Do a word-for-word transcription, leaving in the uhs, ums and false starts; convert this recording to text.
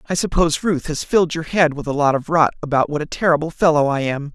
I suppose Ruth has filled your head with a lot of rot about what a terrible fellow I am.